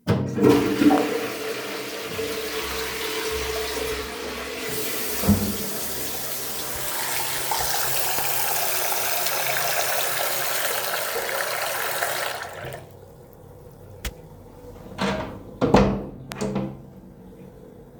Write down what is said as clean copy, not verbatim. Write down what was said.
(no speech)